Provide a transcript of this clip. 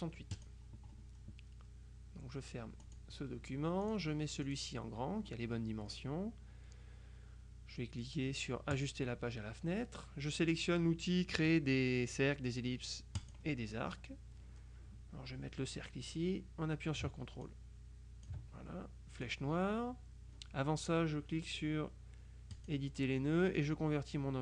68. Donc je ferme ce document, je mets celui-ci en grand, qui a les bonnes dimensions. Je vais cliquer sur ajuster la page à la fenêtre. Je sélectionne l'outil créer des cercles, des ellipses et des arcs. Alors je vais mettre le cercle ici en appuyant sur CTRL. Voilà, flèche noire. Avant ça, je clique sur éditer les nœuds et je convertis mon